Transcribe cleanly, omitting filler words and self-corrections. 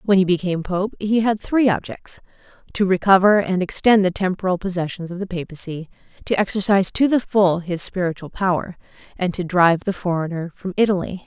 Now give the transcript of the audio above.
When he became pope, he had 3 objects: to recover and extend the temporal possessions of the papacy, to exercise to the full his spiritual power, and to drive the foreigner from Italy.